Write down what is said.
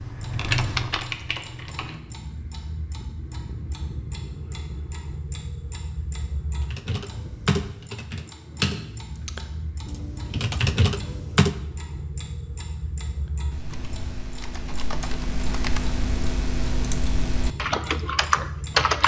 (no speech)